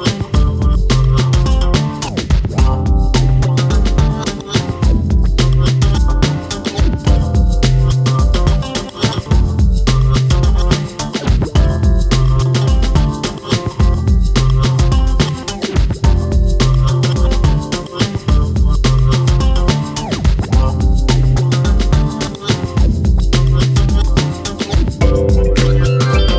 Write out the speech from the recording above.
(no speech)